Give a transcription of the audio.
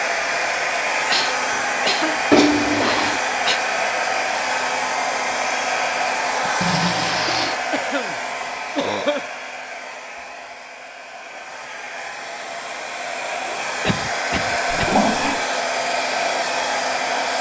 (no speech)